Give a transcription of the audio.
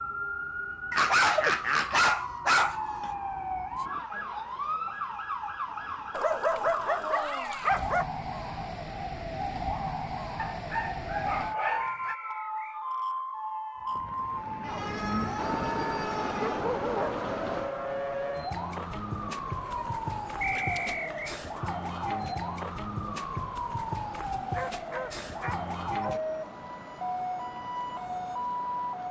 (no speech)